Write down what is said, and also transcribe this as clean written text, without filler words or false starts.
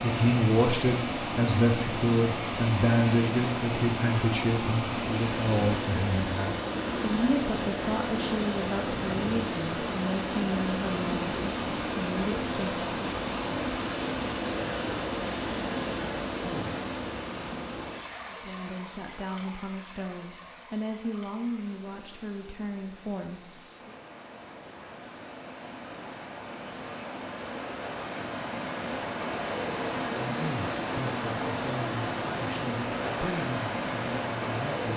The king washed it as best he could and bandaged it with his handkerchief and with a towel the hermit had. They knew it, but they thought that she was about to release him to make him know her malady, and let it rest. Brandon sat down upon a stone, and as he longingly watched her returning form,